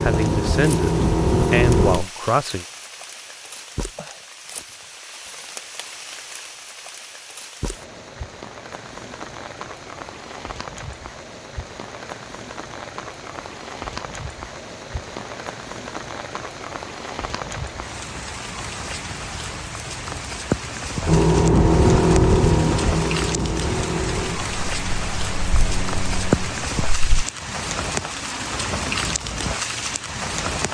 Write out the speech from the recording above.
having descended, and while crossing.